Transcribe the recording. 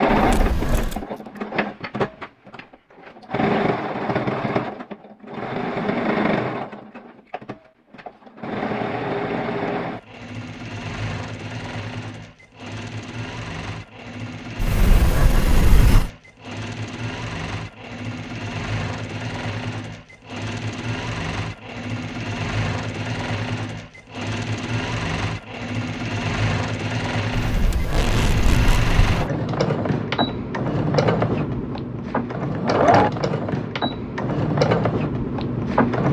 (no speech)